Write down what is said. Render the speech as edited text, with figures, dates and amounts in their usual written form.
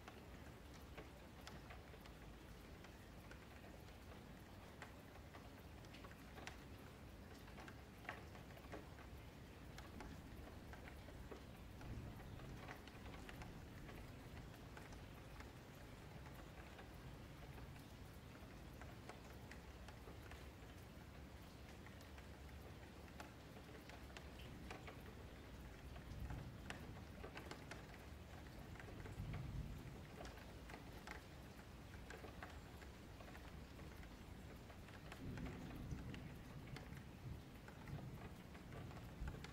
(no speech)